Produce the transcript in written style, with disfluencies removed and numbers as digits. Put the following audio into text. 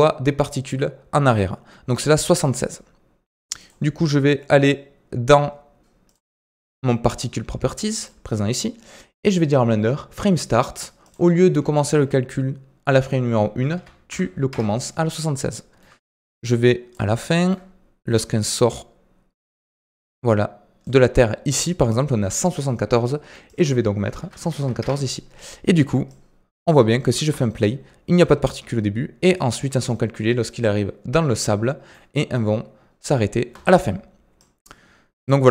des particules en arrière. Donc c'est la 76. Du coup, je vais aller dans mon Particle Properties, présent ici, et je vais dire à Blender, Frame Start, au lieu de commencer le calcul à la frame numéro 1, tu le commences à la 76. Je vais à la fin, lorsqu'un sort voilà, de la Terre ici, par exemple, on a 174, et je vais donc mettre 174 ici. Et du coup, on voit bien que si je fais un play, il n'y a pas de particules au début, et ensuite elles sont calculées lorsqu'il arrive dans le sable, et elles vont s'arrêter à la fin. Donc voilà.